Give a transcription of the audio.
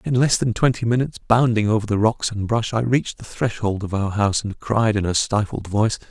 In less than 20 minutes, bounding over the rocks and brush, I reached the threshold of our house and cried in a stifled voice,